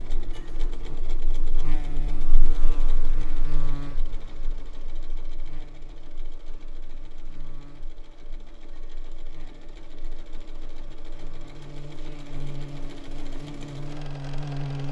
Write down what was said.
(no speech)